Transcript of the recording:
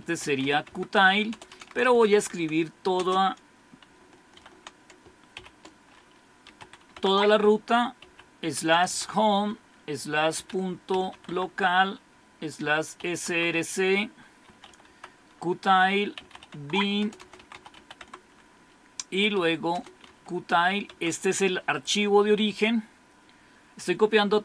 Este sería Qtile, pero voy a escribir toda la ruta /home /.local /src Qtile bin y luego Qtile. Este es el archivo de origen. Estoy copiando